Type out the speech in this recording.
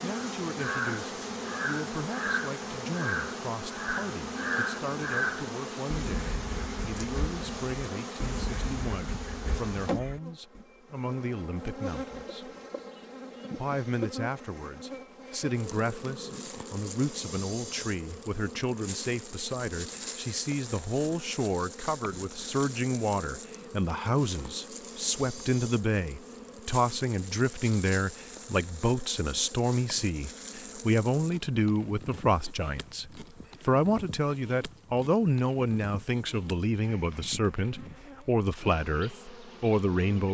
Now that you are introduced, you will perhaps like to join a crossed party that started out to work one day in the early spring of 1861 from their homes among the Olympic Mountains. 5 minutes afterwards, sitting breathless on the roots of an old tree with her children safe beside her, she sees the whole shore covered with surging water and the houses swept into the bay, tossing and drifting there like boats in a stormy sea. We have only to do with the frost giants. For I want to tell you that although no one now thinks of believing about the serpent, or the flat earth, or the rainbow